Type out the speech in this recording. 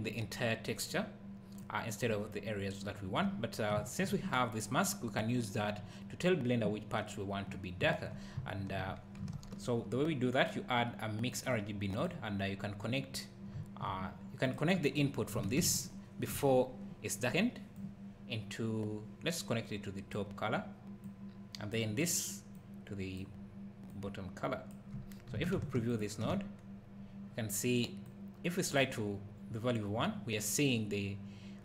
the entire texture instead of the areas that we want. But since we have this mask, we can use that to tell Blender which parts we want to be darker. And so the way we do that, you add a mix RGB node, and you can connect the input from this before it's darkened into, let's connect it to the top color, and then this to the bottom color. So if we preview this node, you can see if we slide to the value 1, we are seeing the